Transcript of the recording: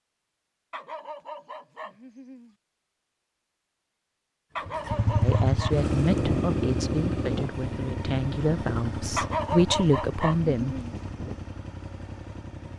As you admit, it's been fitted with rectangular valves, which look upon them.